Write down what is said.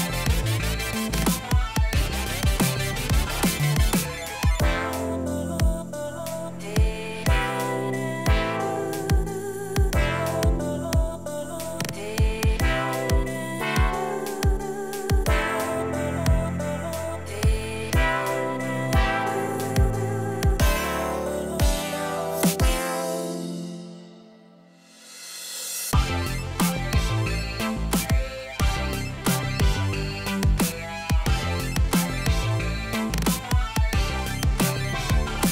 (no speech)